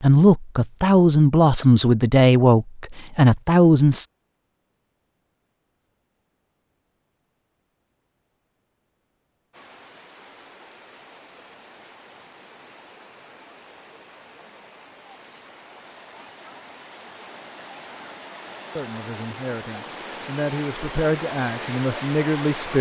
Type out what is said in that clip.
And look, 1,000 blossoms with the day woke, and 1,000certain of his inheritance, and that he was prepared to act in the most niggardly spirit.